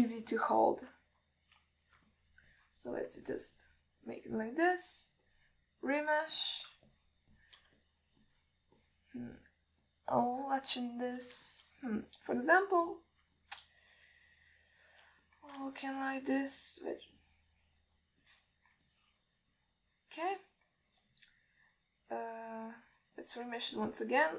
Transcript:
easy to hold. So let's just make it like this. Remesh. I'll watching this. For example, looking like this. Okay. Let's remesh it once again.